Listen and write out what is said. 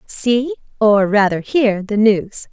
See, or rather hear, the news.